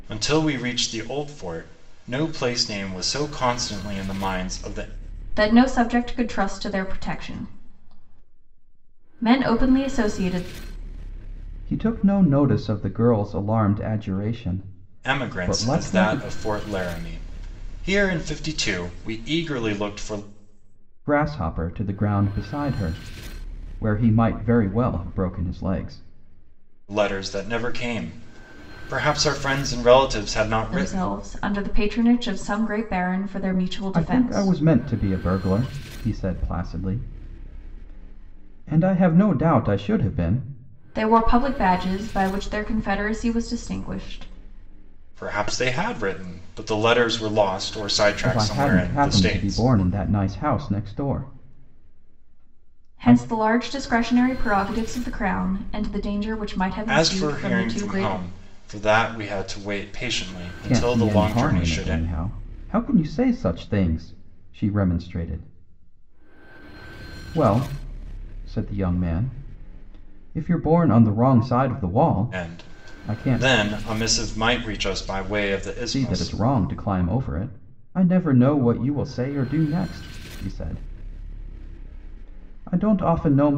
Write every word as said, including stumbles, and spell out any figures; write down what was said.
Until we reached the old fort, no place name was so constantly in the minds of the that no subject could trust to their protection. Men openly associated. He took no notice of the girl's alarmed adjuration. Emigrants as that of Fort Laramie. Here in fifty-two, we eagerly looked for Grasshopper to the ground beside her, where he might very well have broken his legs. Letters that never came. Perhaps our friends and relatives had not written themselves under the patronage of some great baron for their mutual defense. I think I was meant to be a burglar, he said placidly. And I have no doubt I should have been. They wore public badges by which their confederacy was distinguished. Perhaps they had written, but the letters were lost or sidetracked somewhere in the States. If I hadn't happened to be born in that nice house next door. Hence the large discretionary prerogatives of the crown, and the danger which might have ensued from the two great... As for hearing from home, for that we had to wait patiently until the long journey should end. How can you say such things? She remonstrated. Well, said the young man, if you're born on the wrong side of the wall, and I can't. Then a missive might reach us by way of the isthmus. See that it's wrong to climb over it. I never know what you will say or do next, he said. I don't often know